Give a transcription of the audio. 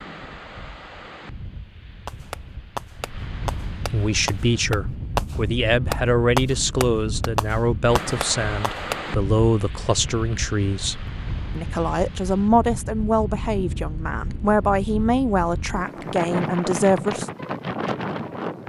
We should beach her, where the ebb had already disclosed a narrow belt of sand below the clustering trees. Nikolaich is a modest and well-behaved young man, whereby he may well attract, gain, and deserve respect.